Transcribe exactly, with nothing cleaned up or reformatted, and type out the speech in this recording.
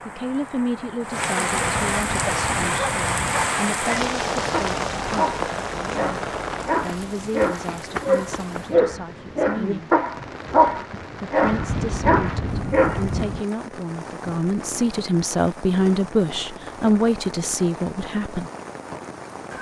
The Caliph immediately decided that he wanted this strange girl, and that every was persuaded to come to her. Then the vizier was asked to find someone to decipher its meaning. The prince dismounted, and taking up one of the garments, seated himself behind a bush and waited to see what would happen.